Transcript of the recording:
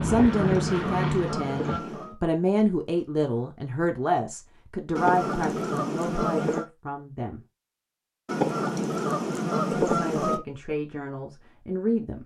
Some dinners he had to attend, but a man who ate little and heard less could derive practically no pleasure from them. Scientific and trade journals and read them.